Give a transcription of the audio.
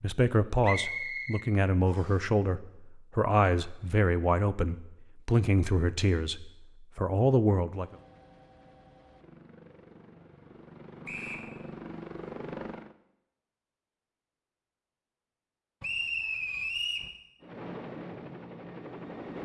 Miss Baker paused, looking at him over her shoulder, her eyes very wide open, blinking through her tears, for all the world like a...